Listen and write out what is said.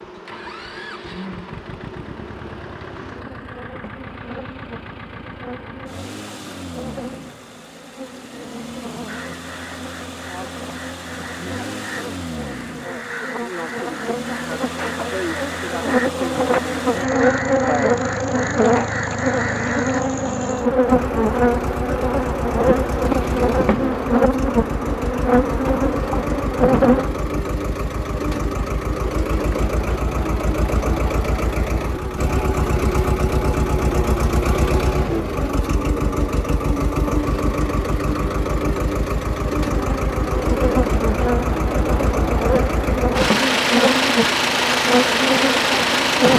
(no speech)